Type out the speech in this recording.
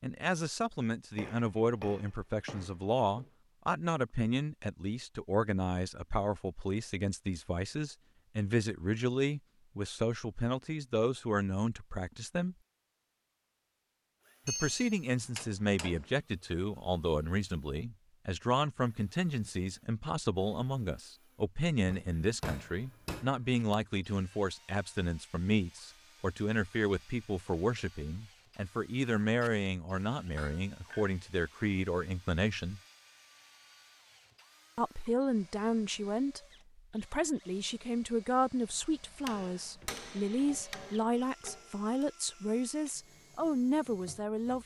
and as a supplement to the unavoidable imperfections of law, ought not opinion, at least, to organize a powerful police against these vices and visit rigidly with social penalties those who are known to practice them? The preceding instances may be objected to, although unreasonably, as drawn from contingencies impossible among us. Opinion in this country, not being likely to enforce abstinence from meats, or to interfere with people for worshiping, and for either marrying or not marrying according to their creed or inclination. Up hill and down she went, and presently she came to a garden of sweet flowers, lilies, lilacs, violets, roses. Oh, never was there a lovelier